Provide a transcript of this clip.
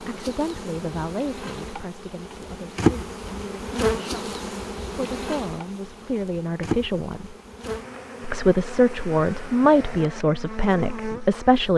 Accidentally, the valet case pressed against the other tree, and made a shock, for the form was clearly an artificial one. With a search warrant might be a source of panic, especially